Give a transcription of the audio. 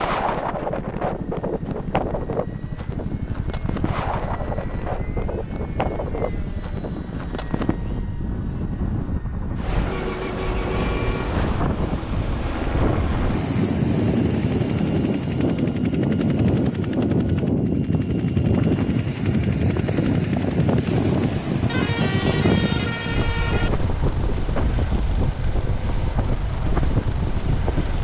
(no speech)